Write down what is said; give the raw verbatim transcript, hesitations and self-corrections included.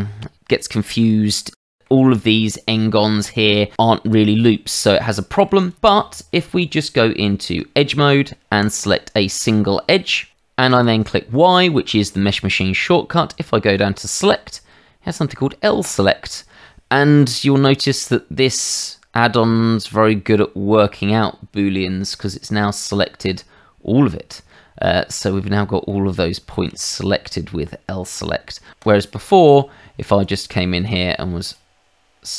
gets confused. All of these n-gons here aren't really loops, so it has a problem. But if we just go into edge mode and select a single edge, and I then click Y, which is the Mesh Machine shortcut, if I go down to select, it has something called L select, and you'll notice that this add-on's very good at working out booleans because it's now selected all of it. Uh, so we've now got all of those points selected with L select. Whereas before, if I just came in here and was